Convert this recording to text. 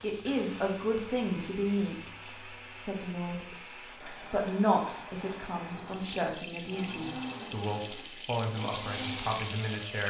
"It is a good thing to be meek," said the Lord, "but not if it comes from shirking a duty." The wolf, falling to upright and popping him in a chair,